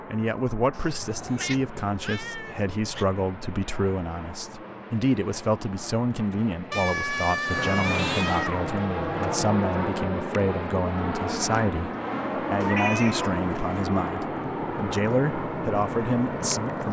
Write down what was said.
And yet with what persistency of conscience had he struggled to be true and honest. Indeed, it was felt to be so inconvenient, while it was thought that gentlemen could not be alternative, that some men became afraid of going into society. Agonizing strain upon his mind. A jailer had offered him a seat for